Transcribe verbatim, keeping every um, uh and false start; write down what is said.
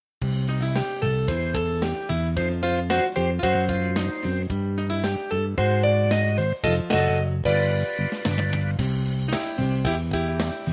(no speech)